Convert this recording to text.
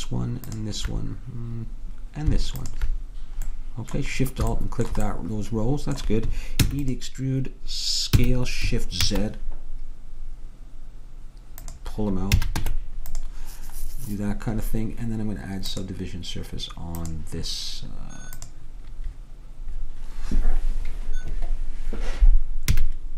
one and this one and this one. Okay, Shift Alt and click those rows. That's good. E to extrude, scale, Shift Z. Pull them out. Do that kind of thing, and then I'm going to add subdivision surface on this.